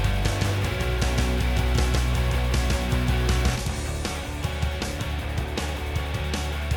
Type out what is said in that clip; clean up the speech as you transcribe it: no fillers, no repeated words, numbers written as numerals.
(no speech)